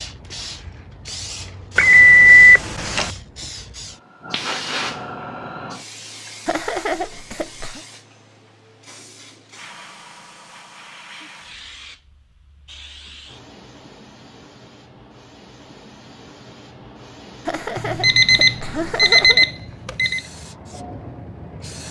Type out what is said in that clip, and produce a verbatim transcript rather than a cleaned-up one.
(no speech)